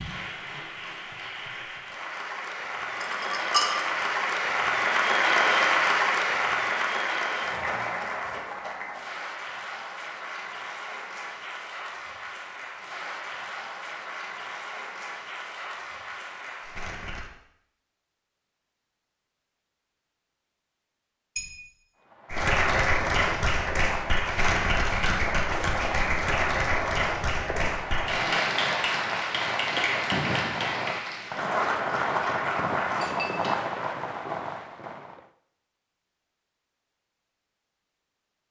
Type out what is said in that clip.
(no speech)